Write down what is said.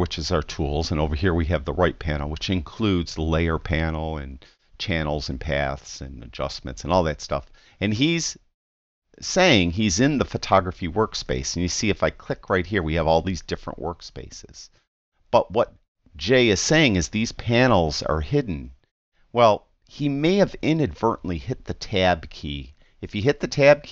which is our tools, and over here we have the right panel, which includes the layer panel and channels and paths and adjustments and all that stuff. And he's saying he's in the photography workspace, and you see if I click right here we have all these different workspaces. But what Jay is saying is these panels are hidden. Well, he may have inadvertently hit the tab key. If you hit the tab